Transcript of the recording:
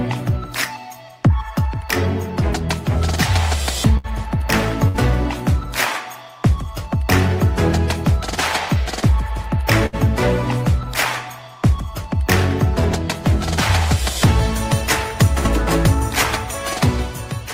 (no speech)